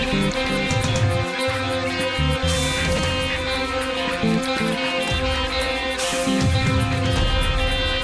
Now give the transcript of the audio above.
(no speech)